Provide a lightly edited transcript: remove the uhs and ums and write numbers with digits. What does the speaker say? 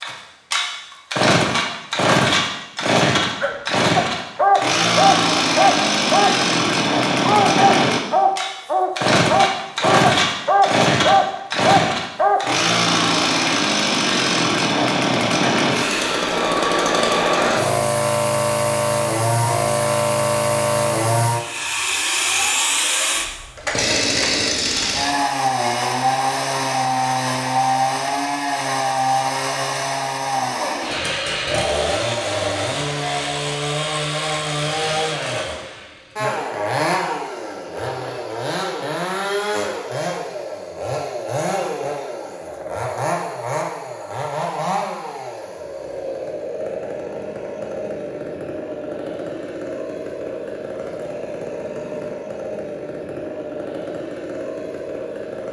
(no speech)